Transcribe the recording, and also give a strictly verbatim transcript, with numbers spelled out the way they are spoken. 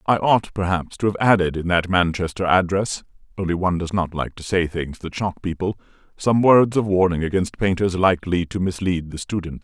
I ought, perhaps, to have added in that Manchester address, only one does not like to say things that shock people, some words of warning against painters likely to mislead the student.